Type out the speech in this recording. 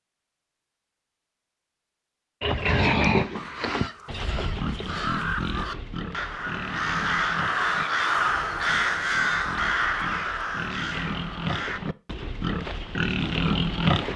(no speech)